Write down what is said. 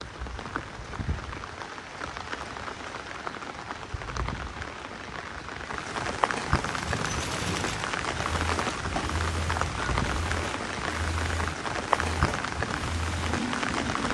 (no speech)